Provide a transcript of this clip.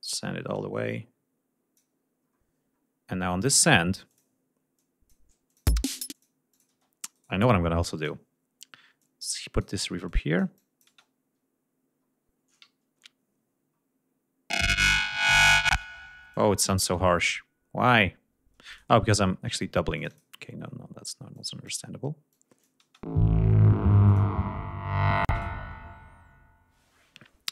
Send it all the way. And now on this send, I know what I'm going to also do. Let's put this reverb here. Oh, it sounds so harsh. Why? Oh, because I'm actually doubling it. Okay, no, that's understandable.